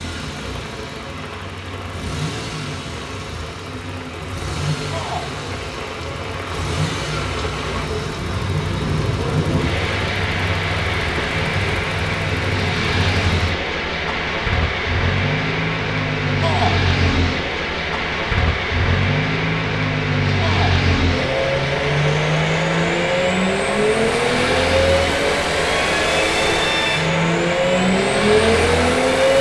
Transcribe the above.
(no speech)